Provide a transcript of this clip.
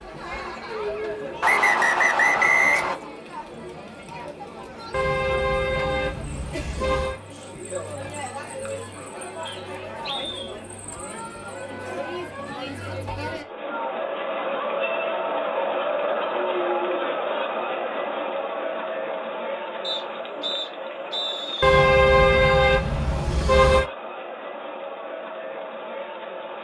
(no speech)